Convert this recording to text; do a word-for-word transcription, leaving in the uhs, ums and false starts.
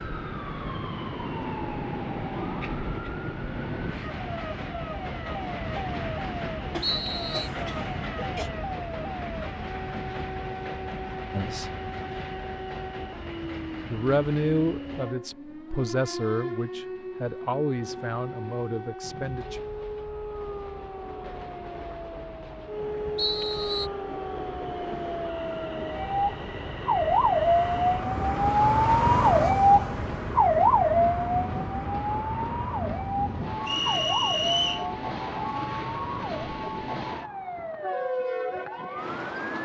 Yes. The revenue of its possessor, which had always found a mode of expenditure.